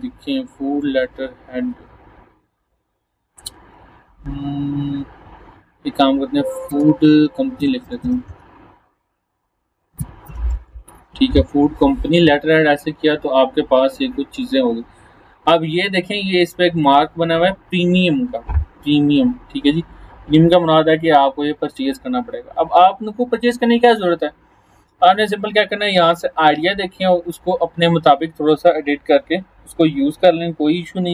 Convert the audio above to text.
became 4-letter head। एक काम करते हैं, फूड कंपनी लिख लेते हैं। ठीक है, फूड कंपनी लेटर हेड ऐसे किया तो आपके पास ये कुछ चीज़ें होगी। अब ये देखें, ये इस पर एक मार्क बना हुआ है प्रीमियम का, प्रीमियम। ठीक है जी, प्रीमियम का मुराद है कि आपको ये परचेज करना पड़ेगा। अब आपको परचेज करने की क्या ज़रूरत है? आपने सिंपल क्या करना है, यहाँ से आइडिया देखें और उसको अपने मुताबिक थोड़ा सा एडिट करके उसको यूज़ कर लें, कोई इशू नहीं।